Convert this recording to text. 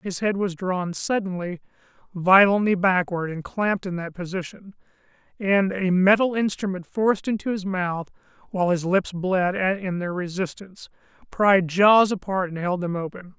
His head was drawn suddenly, violently backward, and clamped in that position, and a metal instrument forced into his mouth while his lips bled in their resistance, pried jaws apart and held them open.